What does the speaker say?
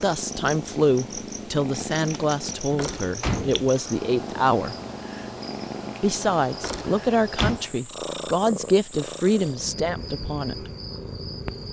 Thus time flew, till the sandglass told her it was the 8th hour. Besides, look at our country. God's gift of freedom is stamped upon it.